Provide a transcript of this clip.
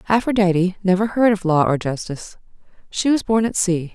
Aphrodite never heard of law or justice. She was born at sea,